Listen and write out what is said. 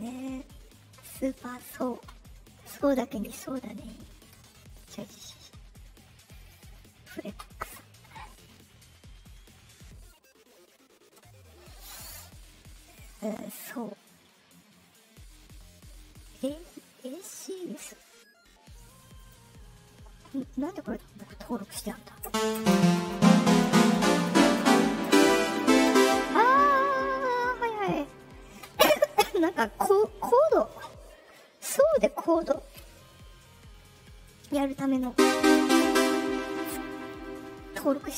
スーパーそうだけにそうだね。チャージフレックス。そう。AC です。なんでこれ僕登録してあんだ。はいはい。なんかコード、そうでコードやるための登録し